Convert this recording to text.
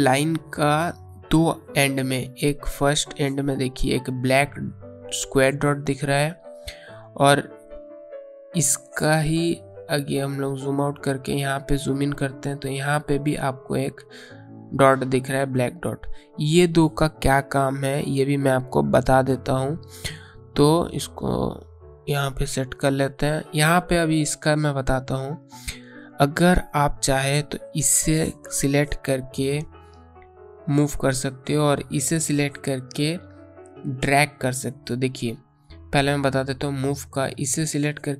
Line का 2 and में, एक फर्स्ट एंड में देखिए एक ब्लैक स्क्वायर डॉट दिख रहा है, और इसका ही आगे हम लोग जूम आउट करके यहाँ पे जूम इन करते हैं तो यहाँ पे भी आपको एक डॉट दिख रहा है, ब्लैक डॉट। ये 2 का क्या काम है ये भी मैं आपको बता देता हूँ। तो इसको यहाँ पे सेट कर लेते हैं। यहाँ पे अभी इसका मैं बताता हूँ। अगर आप चाहे तो इसे सिलेक्ट करके मूव कर सकते हो और इसे सिलेक्ट करके ड्रैग कर सकते हो। देखिए पहले मैं बता देता हूँ मूव का, इसे सिलेक्ट कर